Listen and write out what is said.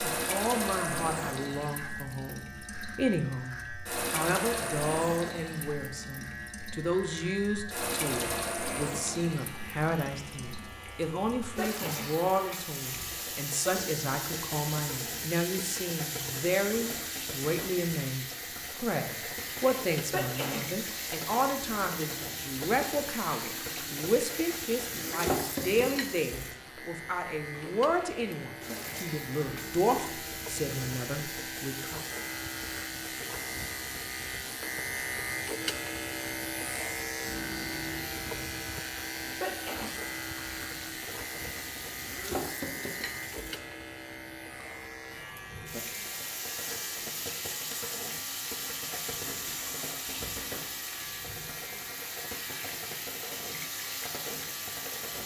Oh my heart, I long for home. Anyhow, however dull and wearisome to those used to it would seem a paradise to me, if only free from broad and tone, and such as I could call my own. Now you seem very greatly amazed. Pray, what thinks my mother? And all the time this dreadful coward whispered his life daily there, without a word to anyone. "You little dwarf," said my mother with comfort.